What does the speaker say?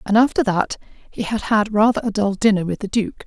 and after that he had had rather a dull dinner with the Duke,